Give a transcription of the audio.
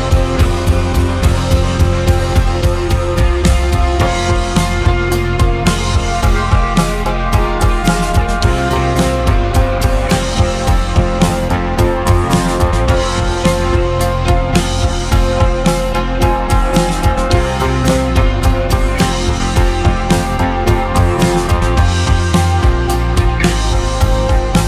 (no speech)